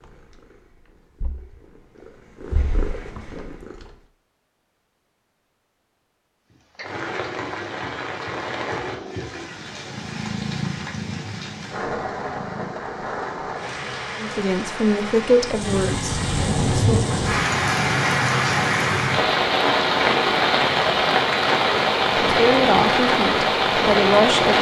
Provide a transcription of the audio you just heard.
Confidence from the thicket of words. Carried off your feet by the rush of